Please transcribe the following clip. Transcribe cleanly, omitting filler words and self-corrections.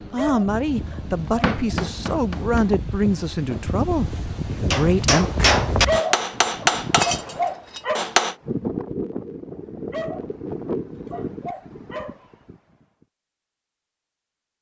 Ah, Marie, the butter piece is so grand it brings us into trouble. Great and...